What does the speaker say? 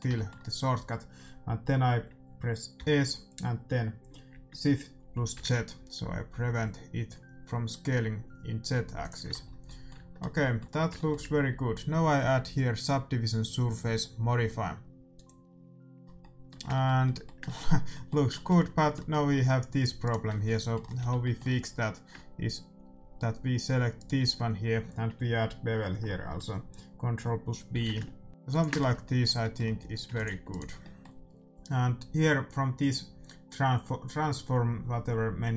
till the shortcut, and then I press S and then Shift plus Z, so I prevent it from scaling in Z axis. Okay, that looks very good. Now I add here subdivision surface modify. And looks good, but now we have this problem here. So how we fix that is that we select this one here and we add bevel here also. Control plus B. Something like this I think is very good. And here from this transform whatever menu